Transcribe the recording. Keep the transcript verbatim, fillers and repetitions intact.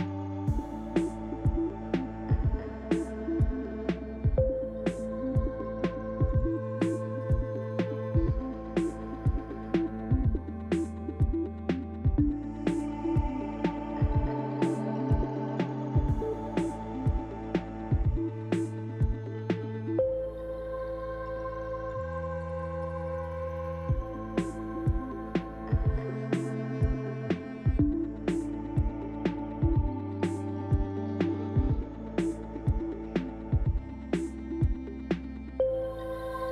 (no speech)